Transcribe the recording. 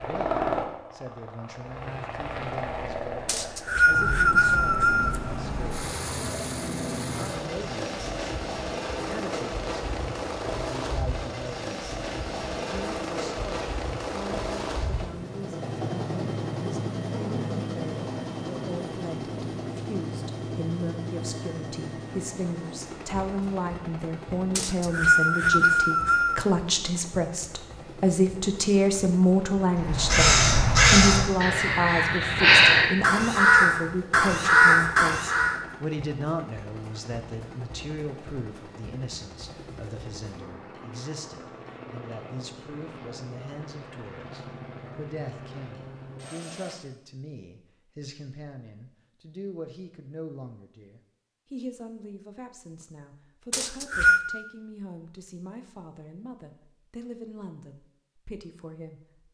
said the adventurer, half creeping down his boat, as if he was sorry he had not escaped. Obscurity. His fingers, towering light in their horny paleness and rigidity, clutched his breast, as if to tear some mortal anguish there, and his glassy eyes were fixed in unutterable reproach upon her face. What he did not know was that the material proof of the innocence of the fazender existed, and that this proof was in the hands of Torres. For death came. He entrusted to me, his companion, to do what he could no longer do. He is on leave of absence now, for the purpose of taking me home to see my father and mother. They live in London. Pity for him.